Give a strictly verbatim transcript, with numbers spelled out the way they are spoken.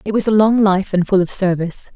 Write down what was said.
It was a long life and full of service.